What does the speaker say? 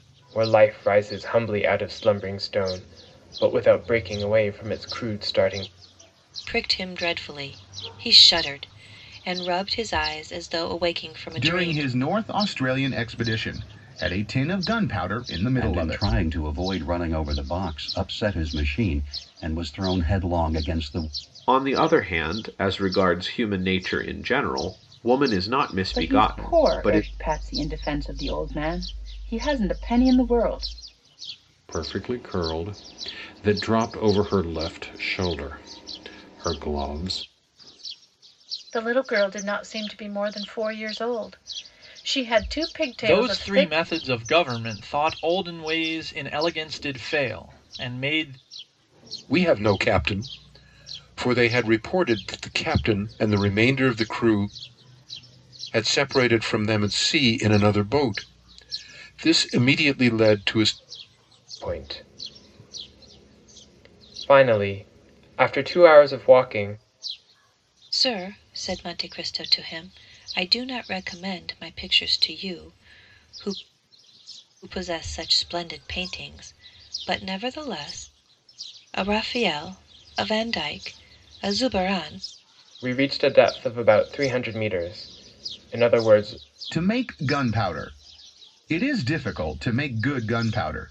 where life rises humbly out of slumbering stone, but without breaking away from its crude starting, pricked him dreadfully. He shuddered, and rubbed his eyes as though awaking from a dream. During his North Australian expedition, had a tin of gunpowder in the middle of it. Trying to avoid running over the box, upset his machine, and was thrown headlong against the... On the other hand, as regards human nature in general, woman is not misbegotten. But he's poor, urged Patsy in defense of the old man. He hasn't a penny in the world. Perfectly curled, that dropped over her left shoulder. Her gloves. The little girl did not seem to be more than 4 years old. She had 2 pigtails. Those 3 methods of government thought olden ways in elegance did fail, and made... We have no captain, for they had reported that the captain and the remainder of the crew had separated from them at sea in another boat. This immediately led to his point. Finally, after 2 hours of walking... Sir, said Monte Cristo to him, I do not recommend my pictures to you, who possess such splendid paintings, but nevertheless, a Raphael, a Van Dyck, a Zurbaran. We reached a depth of about 300 meters. In other words, to make gunpowder. It is difficult to make good gunpowder,